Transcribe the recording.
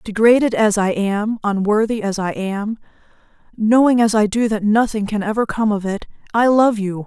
Degraded as I am, unworthy as I am, knowing as I do that nothing can ever come of it, I love you.